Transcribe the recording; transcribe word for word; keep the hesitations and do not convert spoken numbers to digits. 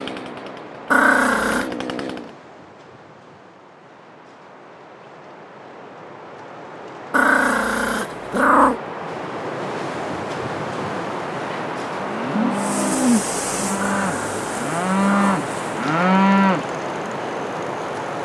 (no speech)